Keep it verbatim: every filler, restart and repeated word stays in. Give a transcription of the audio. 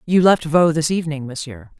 You left Vaux this evening, monsieur.